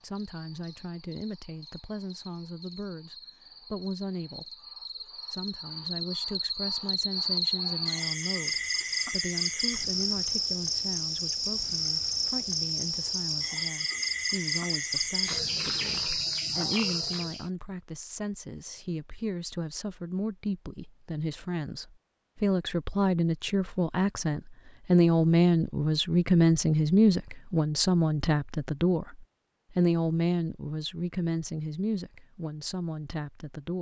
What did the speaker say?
Sometimes I tried to imitate the pleasant songs of the birds, but was unable. Sometimes I wished to express my sensations in my own mode, but the uncouth and inarticulate sounds which broke from me frightened me into silence again. He was always the fattest, and even to my unpracticed senses he appears to have suffered more deeply than his friends." Felix replied in a cheerful accent, and the old man was recommencing his music when someone tapped at the door.